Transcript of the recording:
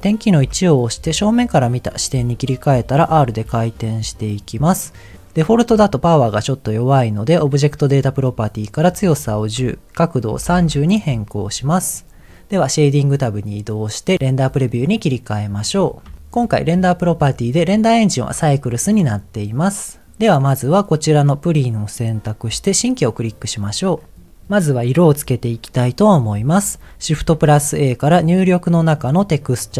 点キーの1を押して正面から見た視点に切り替えたら R で回転していきます。デフォルトだとパワーがちょっと弱いので、オブジェクトデータプロパティから強さを10、角度を30に変更します。では、シェーディングタブに移動して、レンダープレビューに切り替えましょう。今回、レンダープロパティでレンダーエンジンはサイクルスになっています。では、まずはこちらのプリンを選択して、新規をクリックしましょう。まずは色をつけていきたいと思います。Shift+A から入力の中のテクスチ